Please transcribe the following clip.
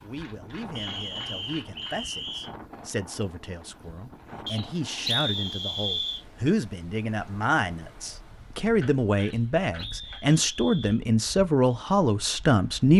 "We will leave him here till he confesses," said Silvertail Squirrel, and he shouted into the hole, "Who's been digging up my nuts?" Carried them away in bags, and stored them in several hollow stumps near